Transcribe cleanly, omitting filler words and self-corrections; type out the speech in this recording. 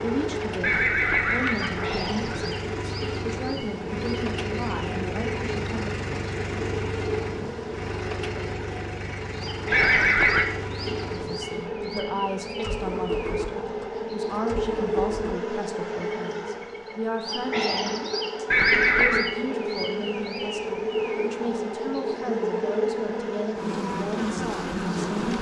We reached the gate. One moment we had been executed. The driveway began to fly and the light was covered. With her eyes fixed on Monte Cristo, whose arms she convulsively pressed with both hands. We are friends, There is a beautiful Arabian custom which makes eternal friends of those who have together been born and sought in the same